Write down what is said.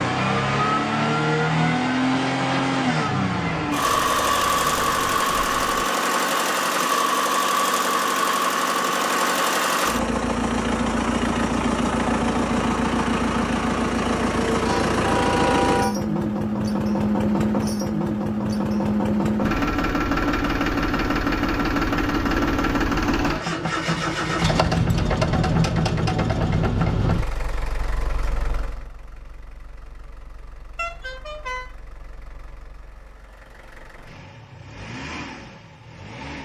(no speech)